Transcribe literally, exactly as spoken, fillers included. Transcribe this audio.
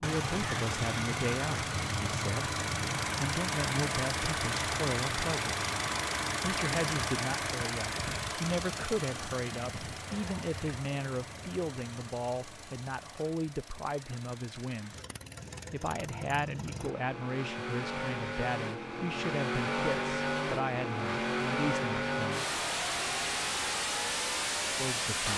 We are both of us having a day out, he said, and don't let no bad people spoil our pleasure. Mister Hedges did not hurry up. He never could have hurried up, even if his manner of fielding the ball had not wholly deprived him of his wind. If I had had an equal admiration for his kind of batting, we should have been quits, but I had none, at least not one. Towards the